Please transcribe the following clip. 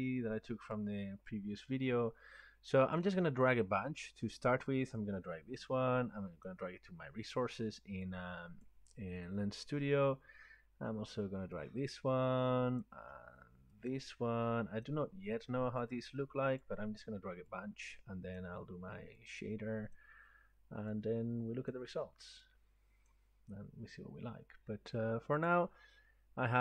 that I took from the previous video. So I'm just going to drag a bunch to start with. I'm going to drag this one. I'm going to drag it to my resources in Lens Studio. I'm also going to drag this one, this one. I do not yet know how these look like, but I'm just going to drag a bunch, and then I'll do my shader, and then we look at the results. Let me see what we like. But for now, I have